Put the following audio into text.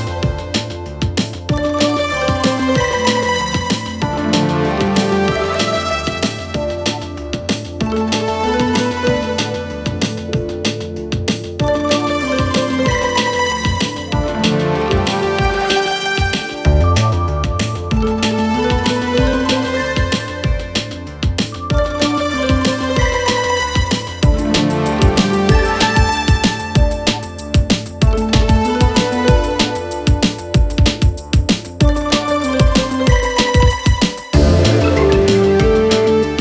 (no speech)